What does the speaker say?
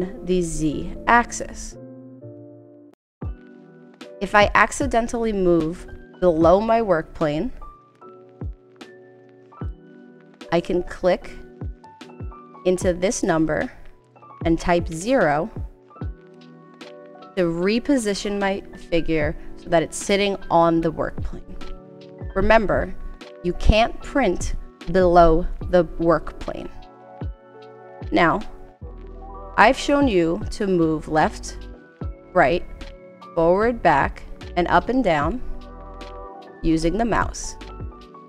the z-axis. If I accidentally move below my work plane, I can click into this number and type 0 to reposition my figure so that it's sitting on the work plane. Remember, you can't print below the work plane. Now, I've shown you to move left, right, forward, back, and up and down using the mouse.